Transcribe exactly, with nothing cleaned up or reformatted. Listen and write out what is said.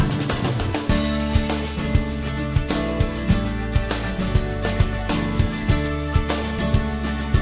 (no speech)